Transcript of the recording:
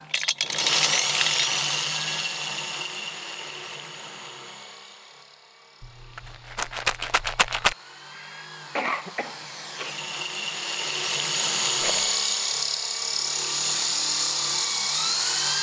(no speech)